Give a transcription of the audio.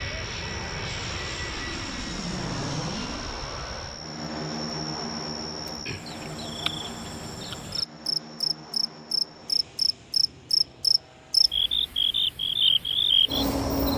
(no speech)